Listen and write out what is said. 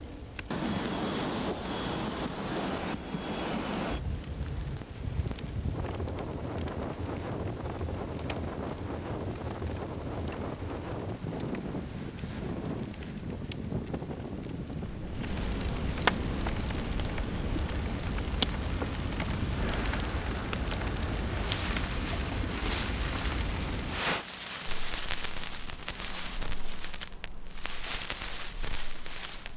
(no speech)